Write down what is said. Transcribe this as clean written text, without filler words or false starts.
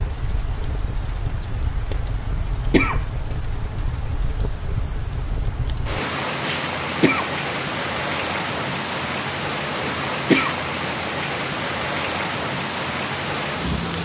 (no speech)